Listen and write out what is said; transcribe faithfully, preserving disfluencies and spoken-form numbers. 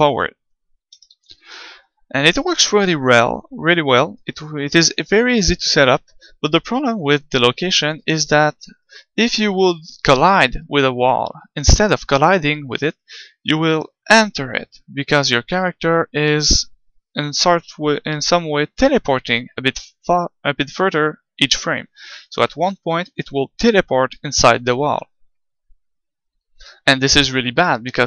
forward. And it works really well. Really well. It, it is very easy to set up, but the problem with the location is that if you would collide with a wall, instead of colliding with it, you will enter it, because your character is in, sort in some way teleporting a bit far, a bit further each frame. So at one point it will teleport inside the wall. And this is really bad, because